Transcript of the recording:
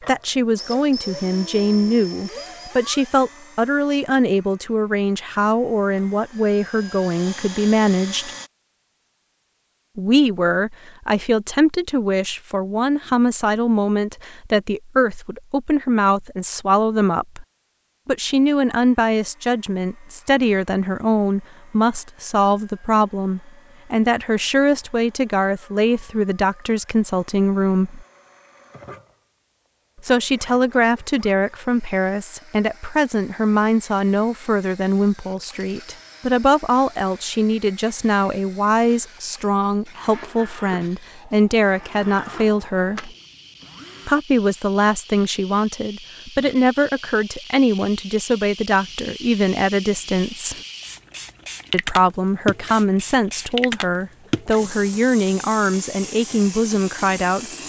That she was going to him, Jane knew, but she felt utterly unable to arrange how or in what way her going could be managed. I feel tempted to wish for one homicidal moment that the earth would open her mouth and swallow them up. But she knew an unbiased judgment, steadier than her own, must solve the problem, and that her surest way to Garth lay through the doctor's consulting room. So she telegraphed to Derek from Paris, and at present her mind saw no further than Wimpole Street. But above all else she needed just now a wise, strong, helpful friend, and Derek had not failed her. Poppy was the last thing she wanted, but it never occurred to anyone to disobey the doctor, even at a distance. The problem, her common sense told her, though her yearning arms and aching bosom cried out,